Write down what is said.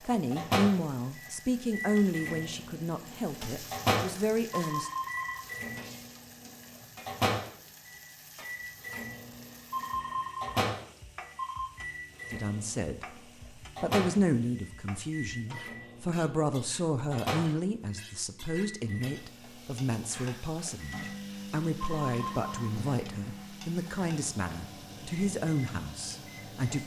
Fanny, meanwhile, speaking only when she could not help it, was very earnest. It unsaid, but there was no need of confusion, for her brother saw her only as the supposed inmate of Mansfield Parsonage, and replied but to invite her in the kindest manner to his own house, and to